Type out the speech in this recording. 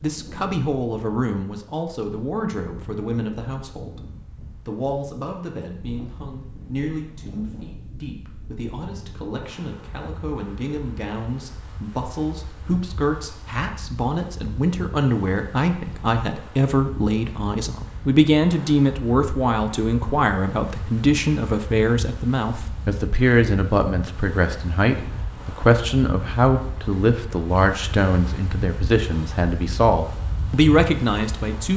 This cubbyhole of a room was also the wardrobe for the women of the household, the walls above the bed being hung nearly 2 feet deep with the oddest collection of calico and gingham gowns, bustles, hoop skirts, hats, bonnets, and winter underwear I think I had ever laid eyes on. We began to deem it worthwhile to inquire about the condition of affairs at the mouth. As the piers and abutments progressed in height, the question of how to lift the large stones into their positions had to be solved. We recognized by 2